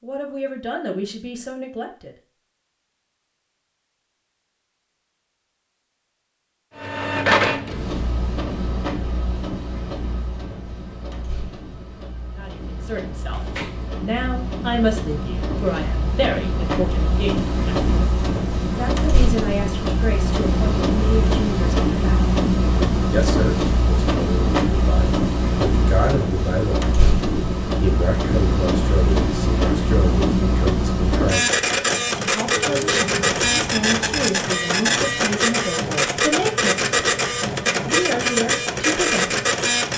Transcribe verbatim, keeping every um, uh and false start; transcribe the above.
What have we ever done that we should be so neglected? How do you exert himself? Now I must leave you, for I have very important engagement after work. That's the reason I asked Her Grace to appoint a committee of juniors at the back. Yes, sir, was Colonel replied. With the guide of the Nylon. He embarked Cody for Australia to see Australians and Cody's contrivance. All the pleasant activities ran curiously beneath the trees in the billboard. The Maypole! We are here to present